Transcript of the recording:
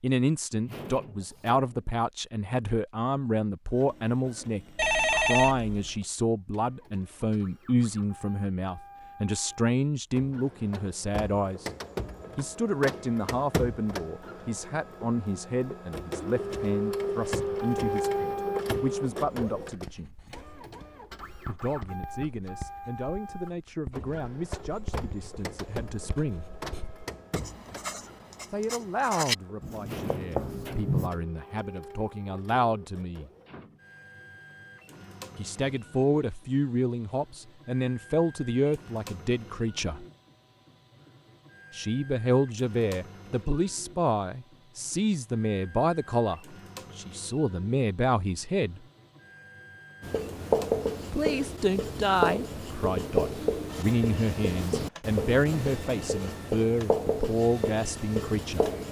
In an instant, Dot was out of the pouch and had her arm round the poor animal's neck, crying as she saw blood and foam oozing from her mouth, and a strange dim look in her sad eyes. He stood erect in the half-open door, his hat on his head and his left hand thrust into his coat, which was buttoned up to the chin. The dog, in its eagerness, and owing to the nature of the ground, misjudged the distance it had to spring. "Say it aloud," replied Javert. "People are in the habit of talking aloud to me." He staggered forward a few reeling hops, and then fell to the earth like a dead creature. She beheld Javert, the police spy, seize the mare by the collar. She saw the mare bow his head. "Please don't die," cried Dot, wringing her hands and burying her face in the fur of the poor gasping creature.